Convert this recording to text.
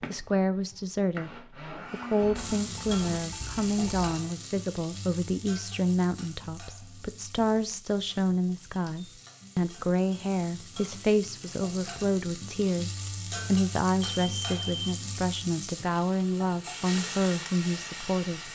The square was deserted. The cold, faint glimmer of coming dawn was visible over the eastern mountain tops, but stars still shone in the sky. He had gray hair, his face was overflowed with tears, and his eyes rested with an expression of devouring love on her whom he supported.